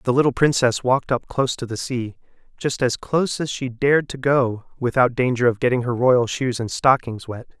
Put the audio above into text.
The little princess walked up close to the sea, just as close as she dared to go without danger of getting her royal shoes and stockings wet.